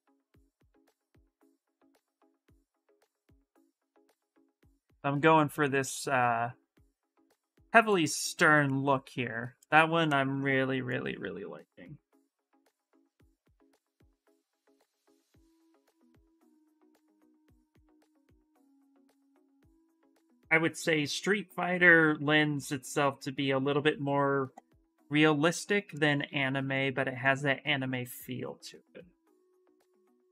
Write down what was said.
I'm going for this heavily stern look here. That one I'm really, really, really liking. I would say Street Fighter lends itself to be a little bit more realistic than anime, but it has that anime feel to it.